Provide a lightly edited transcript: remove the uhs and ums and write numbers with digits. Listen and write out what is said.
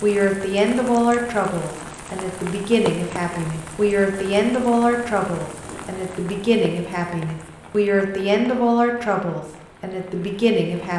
We are at the end of all our trouble, and at the beginning of happiness. We are at the end of all our trouble, and at the beginning of happiness. We are at the end of all our troubles, and at the beginning of happiness.